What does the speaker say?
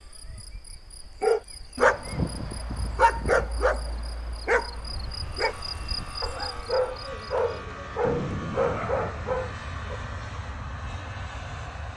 (no speech)